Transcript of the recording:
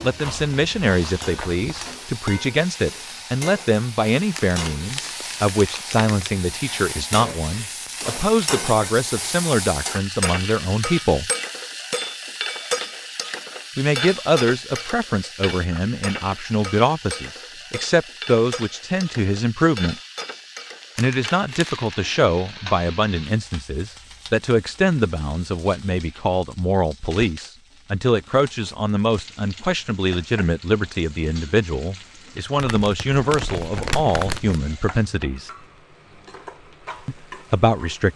Let them send missionaries, if they please, to preach against it, and let them, by any fair means, of which silencing the teacher is not one, oppose the progress of similar doctrines among their own people. We may give others a preference over him in optional good offices, except those which tend to his improvement. And it is not difficult to show, by abundant instances, that to extend the bounds of what may be called moral police, until it crouches on the most unquestionably legitimate liberty of the individual, is one of the most universal of all human propensities. About restricting